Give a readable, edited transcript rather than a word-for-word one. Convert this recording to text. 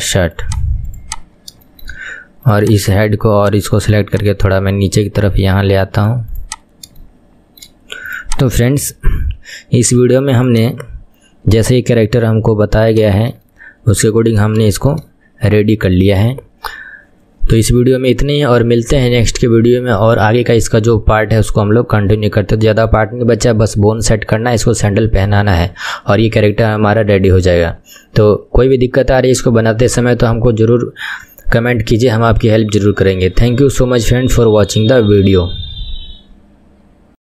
Shirt, और इस head को और इसको सिलेक्ट करके थोड़ा मैं नीचे की तरफ यहाँ ले आता हूँ। तो फ्रेंड्स, इस वीडियो में हमने जैसे ही कैरेक्टर हमको बताया गया है उसके अकॉर्डिंग हमने इसको रेडी कर लिया है। तो इस वीडियो में इतने ही, और मिलते हैं नेक्स्ट के वीडियो में, और आगे का इसका जो पार्ट है उसको हम लोग कंटिन्यू करते हैं। तो ज़्यादा पार्ट नहीं बचा, बस बोन सेट करना है, इसको सैंडल पहनाना है और ये कैरेक्टर हमारा रेडी हो जाएगा। तो कोई भी दिक्कत आ रही है इसको बनाते समय तो हमको ज़रूर कमेंट कीजिए, हम आपकी हेल्प ज़रूर करेंगे। Thank you so much friends for watching the video.